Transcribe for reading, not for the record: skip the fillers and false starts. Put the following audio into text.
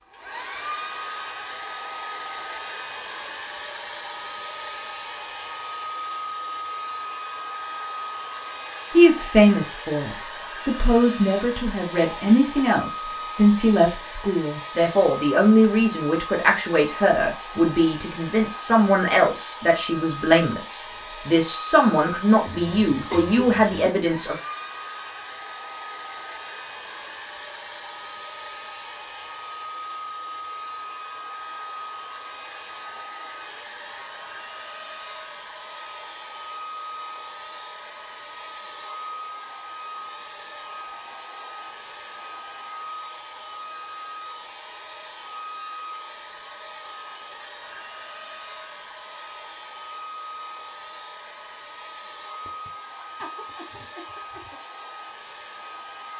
He is famous for it, supposed never to have read anything else since he left school. Therefore, the only reason which could actuate her would be to convince someone else that she was blameless. This someone could not be you, for you had the evidence of...